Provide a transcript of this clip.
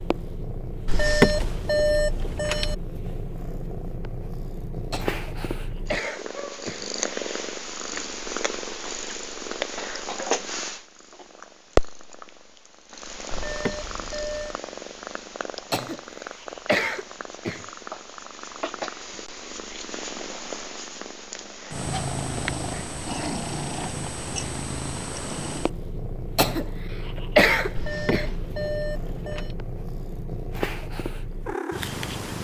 (no speech)